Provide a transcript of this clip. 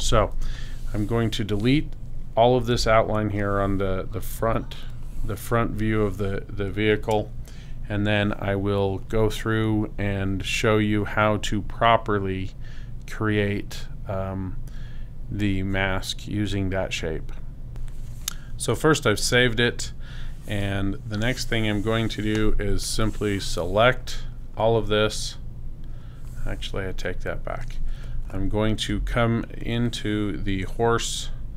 So I'm going to delete all of this outline here on the front view of the vehicle, and then I will go through and show you how to properly create the mask using that shape. So first I've saved it, and the next thing I'm going to do is simply select all of this. Actually, I take that back. I'm going to come into the horse